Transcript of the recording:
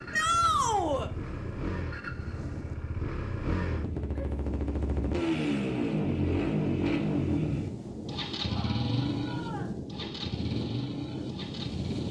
No!